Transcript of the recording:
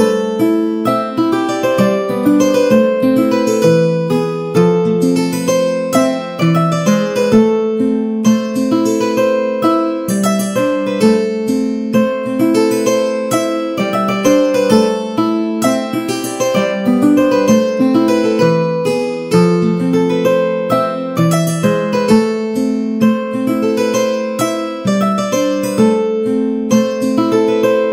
(no speech)